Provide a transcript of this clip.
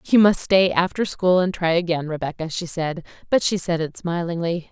"You must stay after school and try again, Rebecca," she said, but she said it smilingly.